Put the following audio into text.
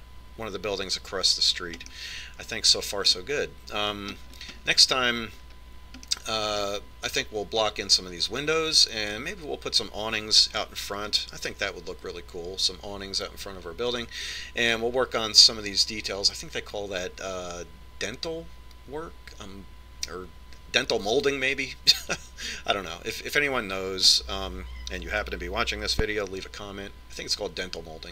one of the buildings across the street. I think so far so good. Next time, I think we'll block in some of these windows, and maybe we'll put some awnings out in front. I think that would look really cool, some awnings out in front of our building. And we'll work on some of these details. I think they call that dental work, or dental molding maybe. I don't know. If anyone knows, and you happen to be watching this video, leave a comment. I think it's called dental molding.